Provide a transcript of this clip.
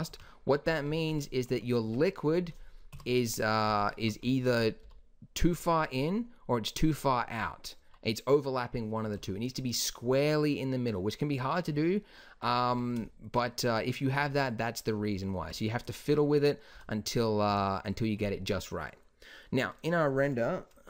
What that means is that your liquid is either too far in or it's too far out. It's overlapping one of the two. It needs to be squarely in the middle, which can be hard to do, but if you have that, that's the reason why. So you have to fiddle with it until you get it just right. Now, in our render,